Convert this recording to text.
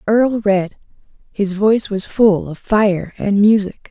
Earl read. His voice was full of fire and music.